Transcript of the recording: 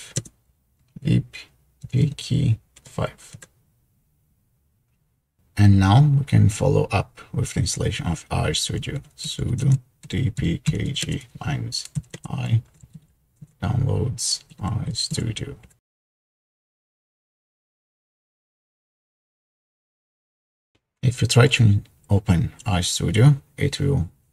key 5. And now we can follow up with the installation of RStudio. Sudo dpkg-i downloads RStudio. If you try to open RStudio, it will